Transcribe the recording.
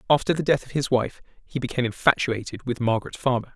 After the death of his wife, he became infatuated with Margaret Faber.